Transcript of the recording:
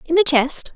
In the chest.